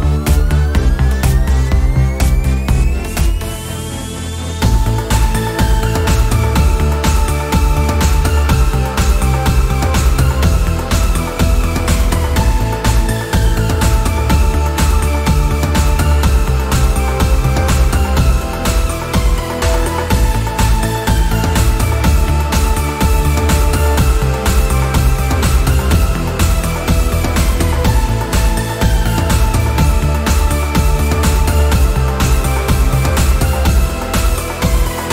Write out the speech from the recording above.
(no speech)